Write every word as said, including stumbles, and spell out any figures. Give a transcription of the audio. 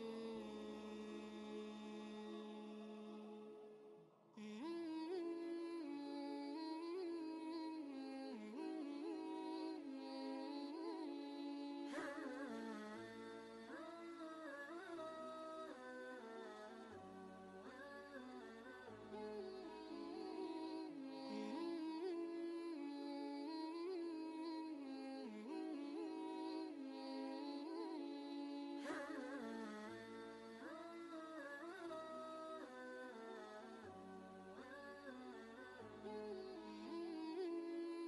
(no speech)